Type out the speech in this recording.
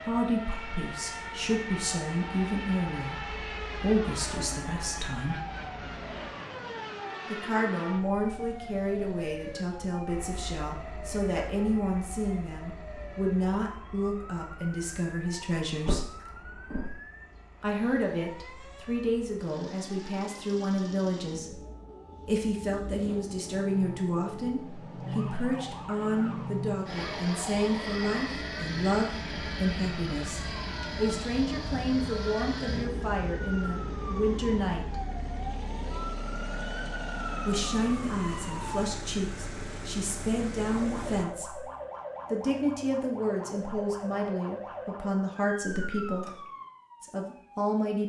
Hardy poppies should be sown even earlier. August is the best time. The cardinal mournfully carried away the telltale bits of shell so that anyone seeing them would not look up and discover his treasures. I heard of it 3 days ago as we passed through one of the villages. If he felt that he was disturbing her too often, he perched on the dogwood and sang for life and love and happiness. A stranger claims the warmth of your fire in the winter night. With shining eyes and flushed cheeks, she sped down the fence. The dignity of the words imposed mightily upon the hearts of the people of Almighty